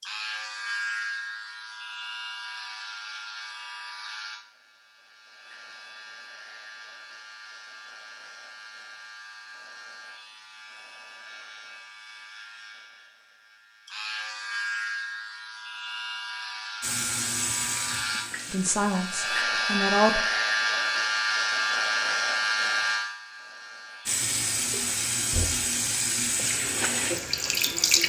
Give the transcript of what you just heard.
In silence, and that all